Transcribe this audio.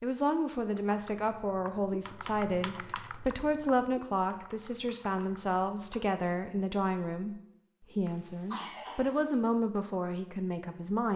It was long before the domestic uproar wholly subsided, but towards 11 o'clock the sisters found themselves together in the drawing-room. He answered, but it was a moment before he could make up his mind.